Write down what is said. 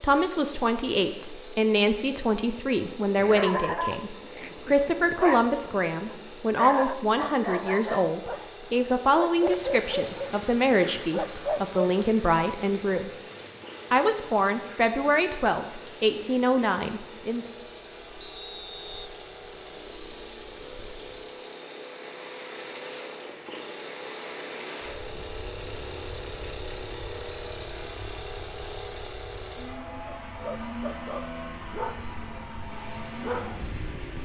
Thomas was 28 and Nancy 23 when their wedding day came. Christopher Columbus Graham, when almost 100 years old, gave the following description of the marriage feast of the Lincoln bride and groom. I was born February 12, 1809 in